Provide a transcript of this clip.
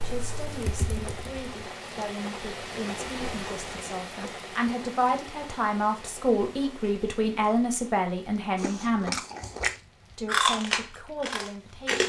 She studiously avoided going in speaking distance of them, and had divided her time after school equally between Eleanor Savelli and Henry Hammond. To extend a cordial invitation